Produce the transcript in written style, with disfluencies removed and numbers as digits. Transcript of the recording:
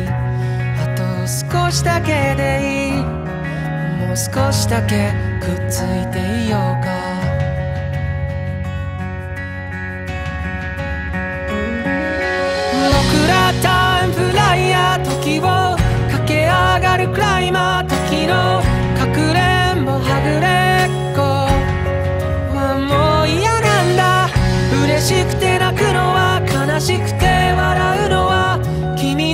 あと少しだけでいい、もう少しだけくっついていようか。僕らタイムフライヤー、時を駆け上がるクライマー、時のかくれんぼはぐれっこはもう嫌なんだ。嬉しくて泣くのは悲しくて笑うのは君